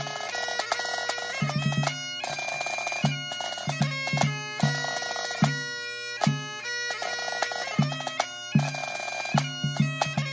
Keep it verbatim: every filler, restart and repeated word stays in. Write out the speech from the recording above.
(no speech)